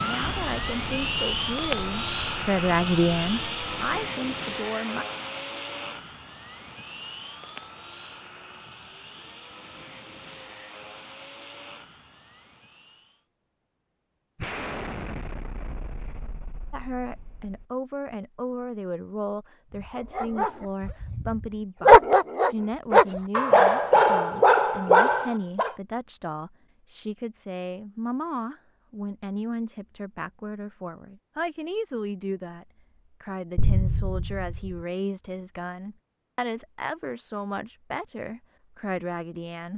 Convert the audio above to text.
Now that I can think so clearly, said Raggedy Ann, I think the door must... at her, and over they would roll, their heads hitting the floor, bumpity bump. Jeanette was a new wax doll, and like Henny, the Dutch doll, she could say "Mama" when anyone tipped her backward or forward. "I can easily do that," cried the tin soldier as he raised his gun. "That is ever so much better," cried Raggedy Ann.